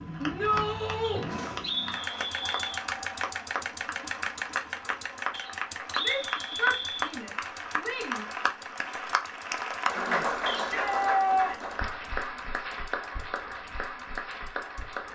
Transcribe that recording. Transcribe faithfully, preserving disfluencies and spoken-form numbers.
No! Miss Christina wins.